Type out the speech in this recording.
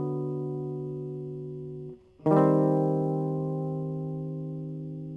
(no speech)